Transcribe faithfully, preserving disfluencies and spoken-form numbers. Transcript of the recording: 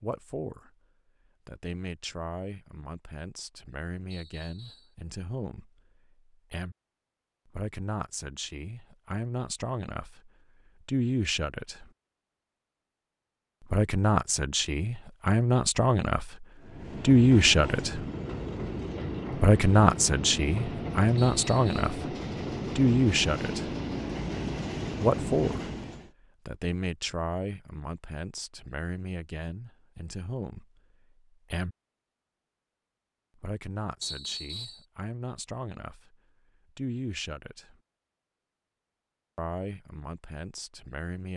What for? That they may try a month hence to marry me again, and to whom? Am But I could not, said she. I am not strong enough. Do you shut it. But I could not, said she. I am not strong enough. Do you shut it. But I could not, said she. I am not strong enough. Do you shut it. What for? That they may try a month hence to marry me again, and to whom? Am But I could not, said she. I am not strong enough. Do you shut it. Try a month hence to marry me